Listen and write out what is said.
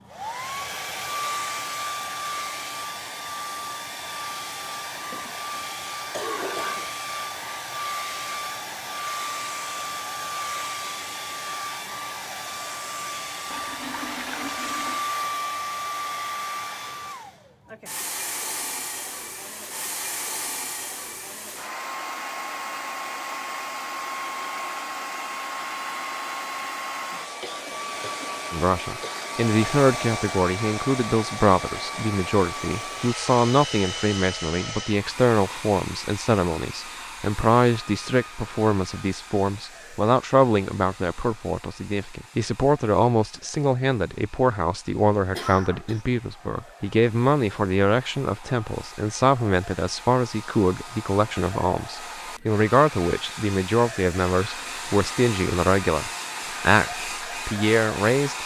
Okay. Russia. In the third category, he included those brothers, the majority, who saw nothing in Freemasonry but the external forms and ceremonies, and prized the strict performance of these forms without troubling about their purport or significance. He supported almost single-handed a poorhouse the order had founded in Petersburg. He gave money for the erection of temples and supplemented as far as he could the collection of alms, in regard to which the majority of members were stingy and irregular. Act. Pierre raised